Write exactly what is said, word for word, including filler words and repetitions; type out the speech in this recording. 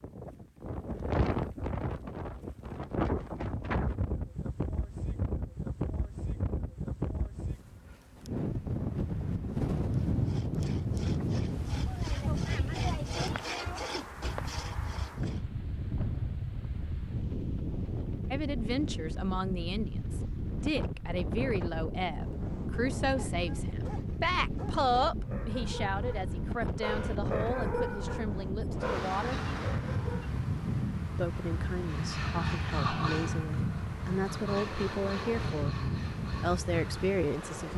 Private adventures among the Indians. Dick at a very low ebb. Crusoe saves him. "Back, pup!" he shouted as he crept down to the hole and put his trembling lips to the water. Spoken in kindness often help amazingly, and that's what old people are here for. Else their experience is of